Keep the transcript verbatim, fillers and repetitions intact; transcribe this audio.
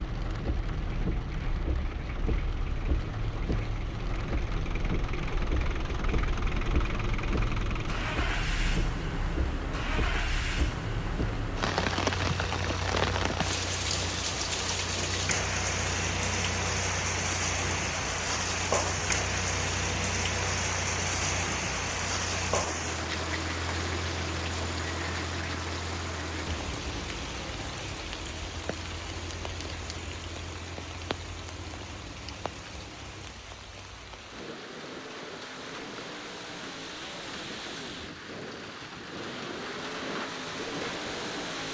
(no speech)